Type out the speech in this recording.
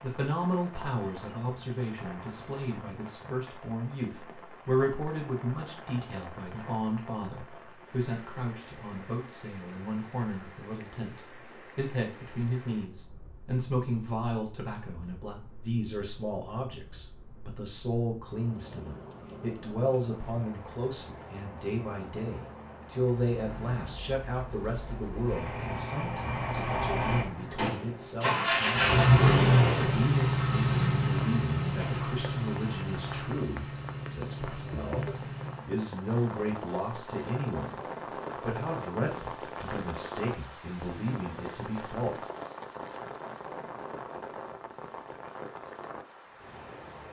The phenomenal powers of observation displayed by this first-born youth were reported with much detail by the fond father, who sat crouched upon a boat sail in one corner of the little tent, his head between his knees, and smoking vile tobacco in a black... These are small objects, but the soul clings to them. It dwells upon them closely and day by day, till they at last shut out the rest of the world and sometimes intervene between itself and God. "Be mistaken in believing that the Christian religion is true," says Pascal, "is no great loss to anyone. But how dreadful to be mistaken in believing it to be false!"